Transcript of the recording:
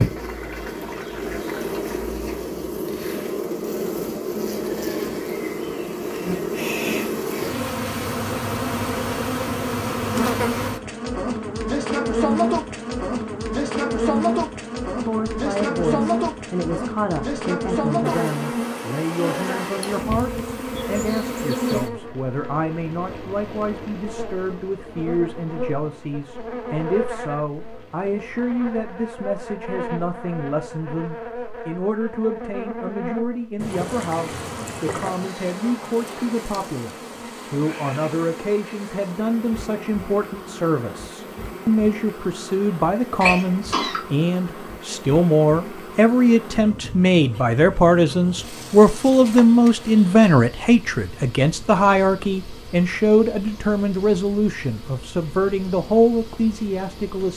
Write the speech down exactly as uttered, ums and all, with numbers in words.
And it was caught up in echoing around. Lay your hands on your hearts, and ask yourselves whether I may not likewise be disturbed with fears and jealousies, and if so, I assure you that this message has nothing lessened them. In order to obtain a majority in the upper house, the Commons had recourse to the populace, who on other occasions had done them such important service. The measure pursued by the Commons, and, still more, every attempt made by their partisans, were full of the most inveterate hatred against the hierarchy, and showed a determined resolution of subverting the whole ecclesiastical